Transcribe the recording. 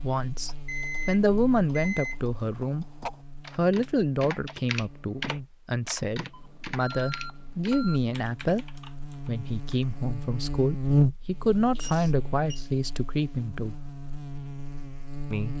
Once, when the woman went up to her room, her little daughter came up to and said, "Mother, give me an apple." When he came home from school, he could not find a quiet place to creep into.